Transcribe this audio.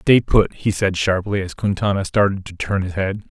"Stay put," he said sharply as Kuntana started to turn his head.